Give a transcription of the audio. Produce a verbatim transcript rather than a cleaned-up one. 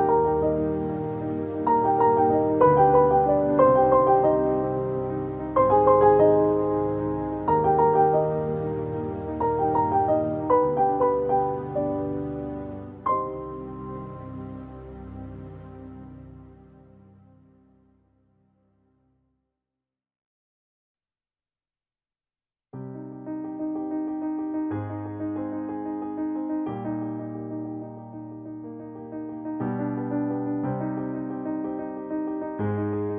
(no speech)